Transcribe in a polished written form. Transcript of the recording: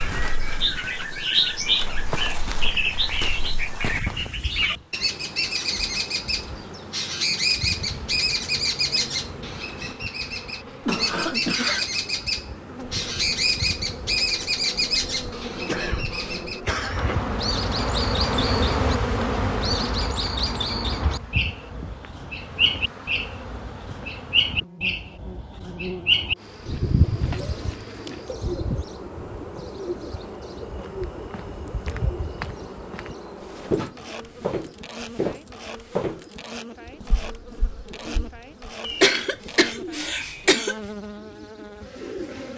(no speech)